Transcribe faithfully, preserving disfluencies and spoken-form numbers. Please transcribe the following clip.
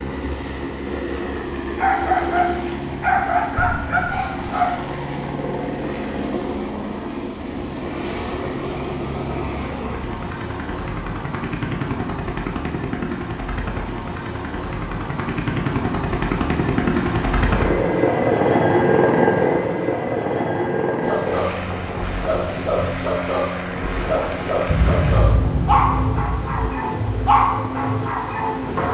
(no speech)